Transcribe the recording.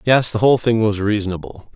Yes, the whole thing was reasonable.